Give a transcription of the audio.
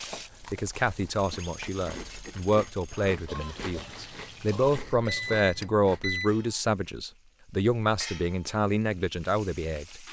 because Kathy taught him what she learned, and worked or played with him in the fields. They both promised fair to grow up as rude as savages, the young master being entirely negligent how they behaved.